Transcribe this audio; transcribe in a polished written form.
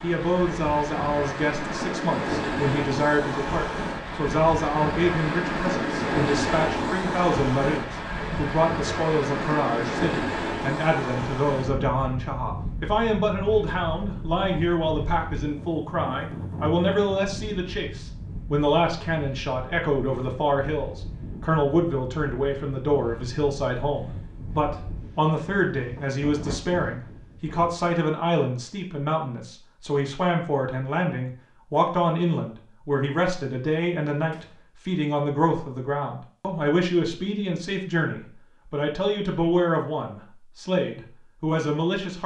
He abode Zal-Za'al's guest 6 months, when he desired to depart. So Zal-Za'al gave him rich presents, and dispatched 3,000 marids, who brought the spoils of Karaj city, and added them to those of Da'an Shah. If I am but an old hound, lying here while the pack is in full cry, I will nevertheless see the chase. When the last cannon shot echoed over the far hills, Colonel Woodville turned away from the door of his hillside home. But on the 3rd day, as he was despairing, he caught sight of an island steep and mountainous, so he swam for it and, landing, walked on inland, where he rested a day and a night, feeding on the growth of the ground. I wish you a speedy and safe journey, but I tell you to beware of one, Slade, who has a malicious heart.